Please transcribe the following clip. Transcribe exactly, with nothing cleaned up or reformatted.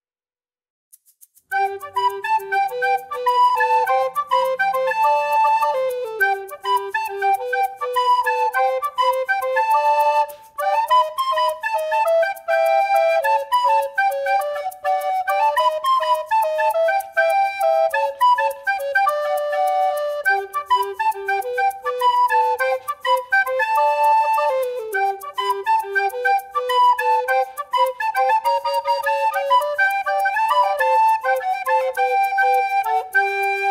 (no speech)